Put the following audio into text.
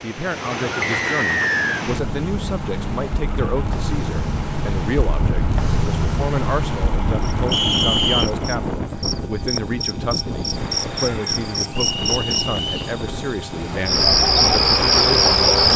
The apparent object of this journey was that the new subjects might take their oath to Caesar, and the real object was to form an arsenal in Domitiano's capital, within the reach of Tuscany, a plan which neither the Pope nor his son had ever seriously abandoned. The capitulation